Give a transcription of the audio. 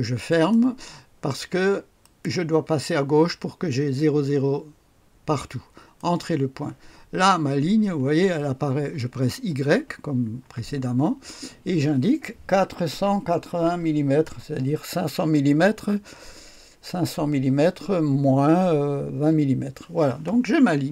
Je ferme parce que je dois passer à gauche pour que j'ai 0, 0 partout. Entrer le point. Là, ma ligne, vous voyez, elle apparaît, je presse Y, comme précédemment, et j'indique 480 mm, c'est-à-dire 500 mm moins 20 mm. Voilà, donc j'ai ma ligne.